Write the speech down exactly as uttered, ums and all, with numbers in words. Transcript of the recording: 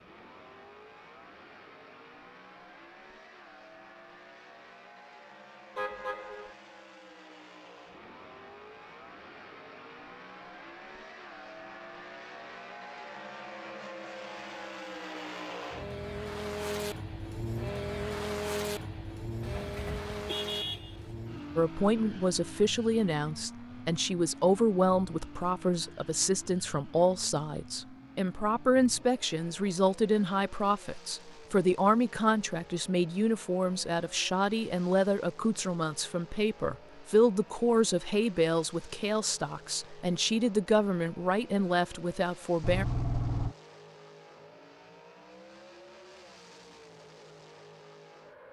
Her appointment was officially announced, and she was overwhelmed with proffers of assistance from all sides. Improper inspections resulted in high profits, for the Army contractors made uniforms out of shoddy and leather accoutrements from paper, filled the cores of hay bales with kale stalks, and cheated the government right and left without forbearance.